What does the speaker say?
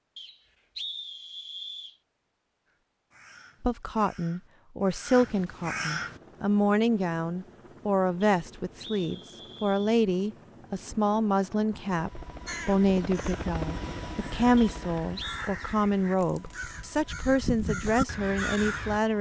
of cotton or silken cotton, a morning gown or a vest with sleeves. For a lady, a small muslin cap, bonnet du pétale, a camisole or common robe. Such persons address her in any flattering